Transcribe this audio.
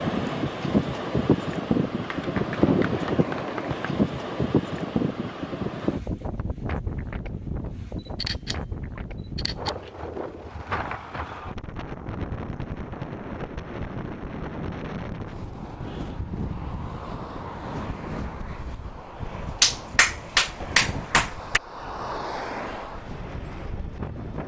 (no speech)